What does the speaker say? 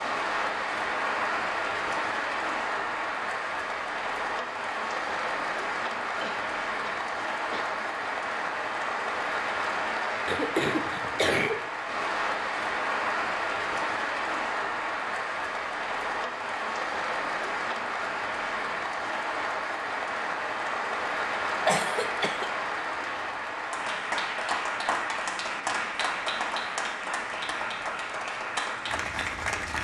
(no speech)